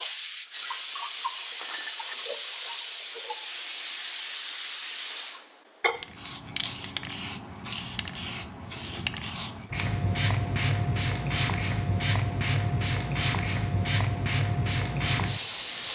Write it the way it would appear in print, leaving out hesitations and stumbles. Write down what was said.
(no speech)